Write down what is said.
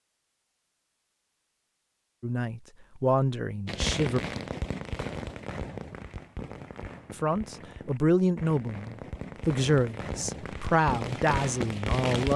night, wandering, shivering. Front, a brilliant nobleman, luxurious, proud, dazzling, all